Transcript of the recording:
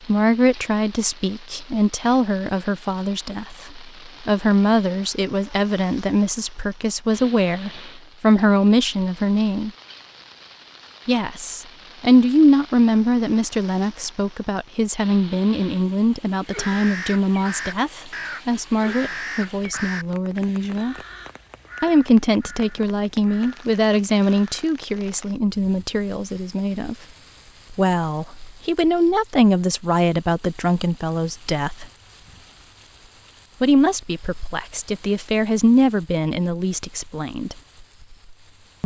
Margaret tried to speak and tell her of her father's death. Of her mother's it was evident that Mrs. Purkis was aware, from her omission of her name. "Yes, and do you not remember that Mr. Lennox spoke about his having been in England about the time of dear mamma's death?" asked Margaret, her voice now lower than usual. "I am content to take your liking me, without examining too curiously into the materials it is made of." "Well, he would know nothing of this riot about the drunken fellow's death." "But he must be perplexed if the affair has never been in the least explained."